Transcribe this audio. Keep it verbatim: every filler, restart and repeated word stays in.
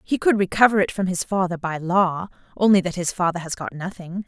He could recover it from his father by law, only that his father has got nothing.